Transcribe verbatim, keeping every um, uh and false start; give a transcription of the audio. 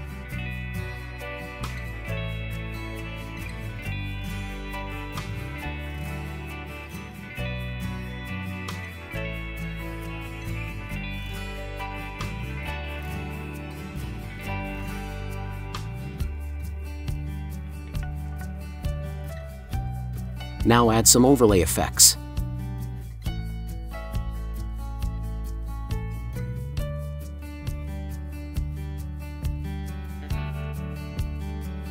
Now add some overlay effects.